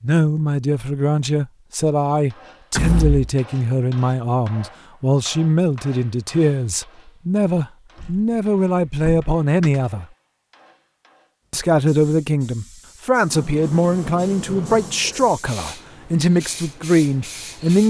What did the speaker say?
"No, my dear Fragrantia," said I, tenderly taking her in my arms, while she melted into tears. "Never, never will I play upon any other." Scattered over the kingdom, France appeared more inclining to a bright straw colour, intermixed with green, and